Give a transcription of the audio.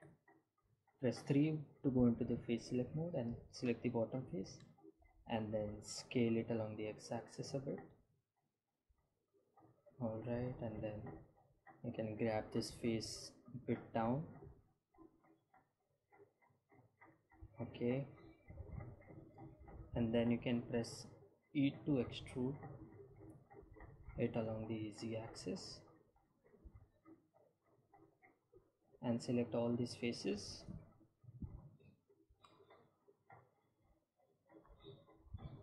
Press 3 to go into the face select mode and select the bottom face, and then scale it along the x-axis a bit. Alright, and then you can grab this face a bit down. Okay, and then you can press E to extrude it along the z-axis and select all these faces.